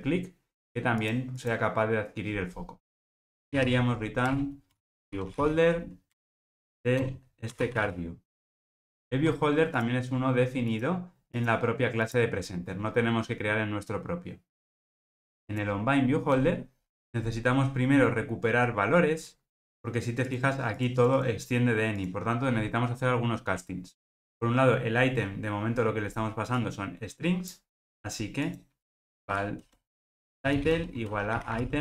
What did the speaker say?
clic que también sea capaz de adquirir el foco. Y haríamos return viewholder de este cardView. El viewholder también es uno definido en la propia clase de presenter, no tenemos que crear en nuestro propio. En el onBind viewholder necesitamos primero recuperar valores, porque si te fijas aquí todo extiende de any, por tanto necesitamos hacer algunos castings. Por un lado el item, de momento lo que le estamos pasando son strings, así que val title igual a item